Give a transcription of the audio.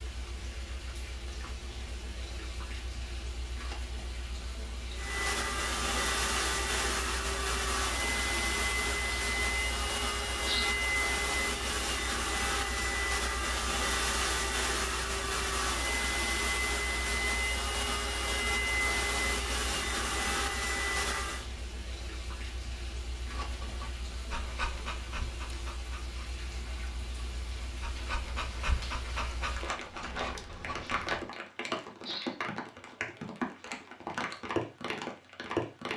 (no speech)